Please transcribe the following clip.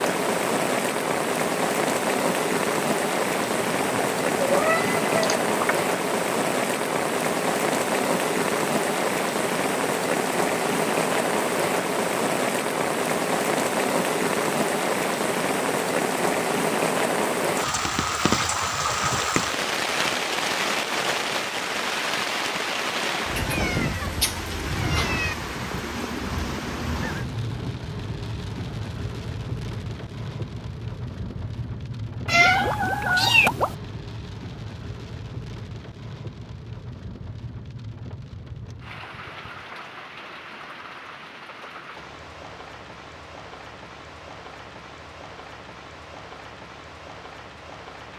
(no speech)